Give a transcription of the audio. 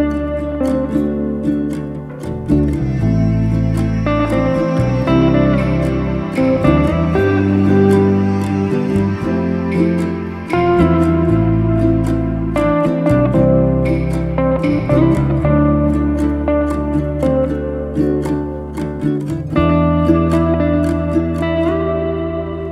(no speech)